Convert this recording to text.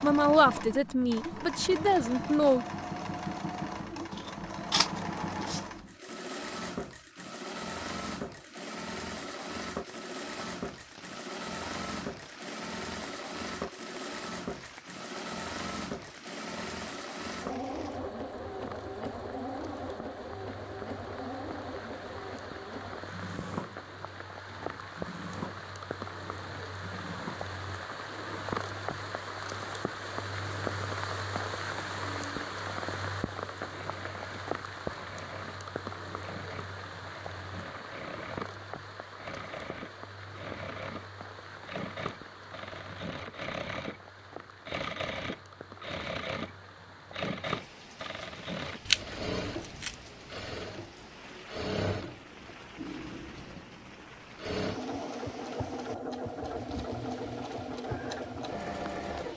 Mama laughed at me, but she doesn't know.